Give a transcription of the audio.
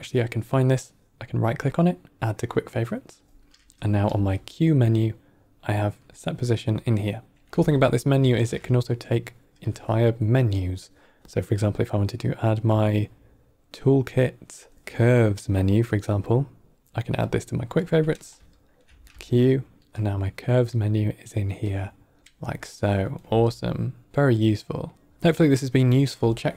Actually, I can find this. I can right click on it, add to quick favorites. And now on my Q menu, I have set position in here. Cool thing about this menu is it can also take entire menus. So for example, if I wanted to add my toolkit curves menu, for example, I can add this to my quick favorites, Q, and now my curves menu is in here like so. Awesome. Very useful. Hopefully this has been useful. Check